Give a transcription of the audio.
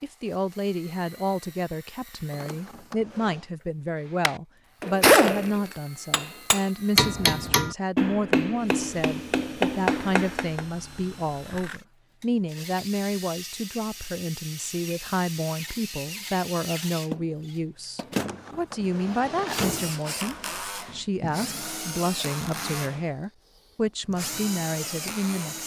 If the old lady had altogether kept Mary, it might have been very well, but she had not done so, and Mrs. Masters had more than once said that that kind of thing must be all over, meaning that Mary was to drop her intimacy with high-born people that were of no real use. "What do you mean by that, Mr. Morton?" she asked, blushing up to her hair, which must be narrated in the next